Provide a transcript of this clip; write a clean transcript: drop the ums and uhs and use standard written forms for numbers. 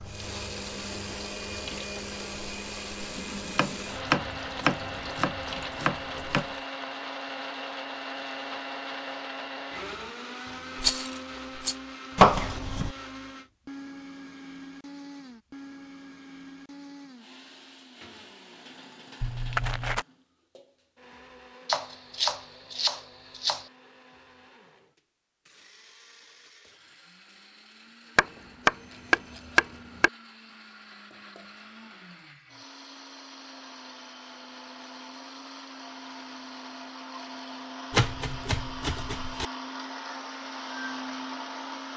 (no speech)